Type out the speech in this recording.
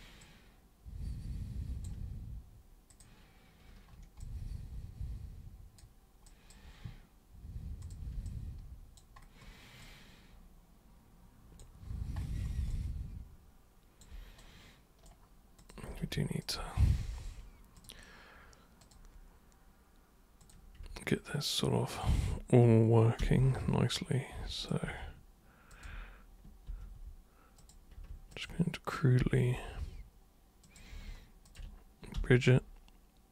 We do need to get this sort of all working nicely, so just going to crudely bridge it